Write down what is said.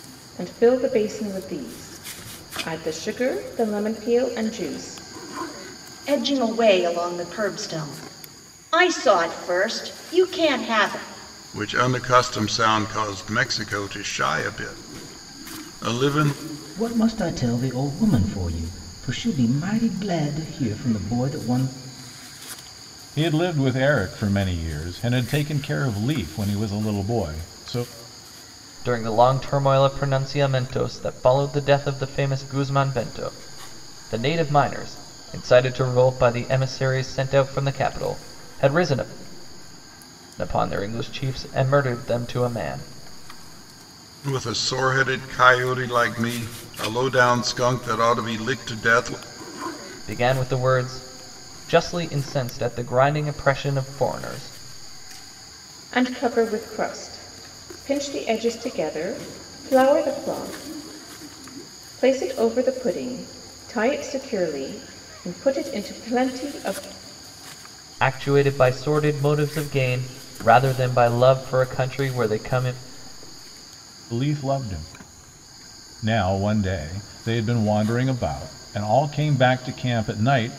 and fill the basin with these. Add the sugar, the lemon peel, and juice. Edging away along the curbstone. I saw it first. You can't have it. Which unaccustomed sound caused Mexico to shy a bit. Olivin, what must I tell the old woman for you? For she'll be mighty glad to hear from the boy that won. He had lived with Eric for many years, and had taken care of Leif when he was a little boy, so... During the long turmoil of pronunciamentos that followed the death of the famous Guzman Bento, the native miners, incited to revolt by the emissaries sent out from the capital, had risen upon their English chiefs and murdered them to a man. With a sore-headed coyote like me, a low-down skunk that ought to be licked to death, began with the words, justly incensed at the grinding oppression of foreigners. And cover with crust. Pinch the edges together, flour the cloth. Place it over the pudding, tie it securely, and put it into plenty of... Actuated by sordid motives of gain, rather than by love for a country where they come in... Leif loved him. Now, one day, they had been wandering about, and all came back to camp at night